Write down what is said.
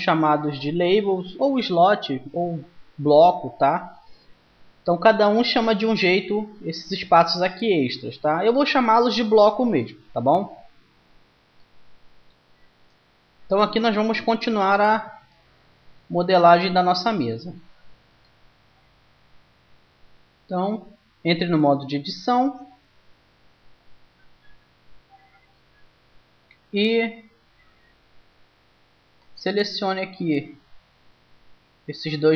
chamados de labels ou slot ou bloco, tá? Então cada um chama de um jeito esses espaços aqui extras, tá? Eu vou chamá-los de bloco mesmo, tá bom? Então aqui nós vamos continuar a modelagem da nossa mesa. Então, entre no modo de edição e selecione aqui esses dois